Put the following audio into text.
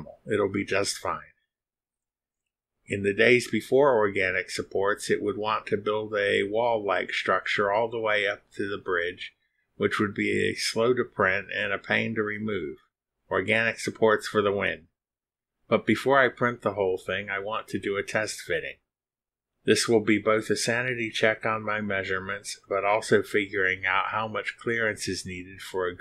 It'll be just fine. In the days before organic supports, it would want to build a wall-like structure all the way up to the bridge, which would be slow to print and a pain to remove. Organic supports for the win. But before I print the whole thing, I want to do a test fitting. This will be both a sanity check on my measurements, but also figuring out how much clearance is needed for a